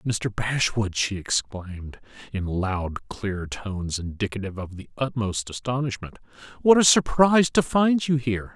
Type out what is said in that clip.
"Mr. Bashwood!" she exclaimed, in loud, clear tones indicative of the utmost astonishment. "What a surprise to find you here!"